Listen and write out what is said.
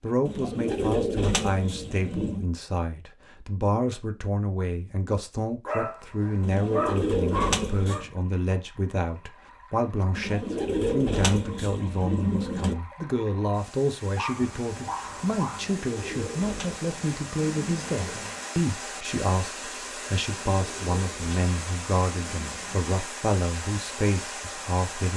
The rope was made fast to an iron staple inside. The bars were torn away, and Gaston crept through a narrow opening to perch on the ledge without, while Blanchette flew down to tell Yvonne he was coming. The girl laughed also as she retorted, "My tutor should not have left me to play with his dog." She asked as she passed one of the men who guarded them, a rough fellow whose face was half hidden